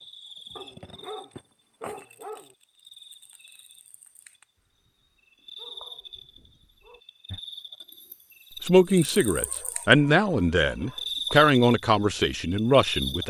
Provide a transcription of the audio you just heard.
Smoking cigarettes, and now and then carrying on a conversation in Russian with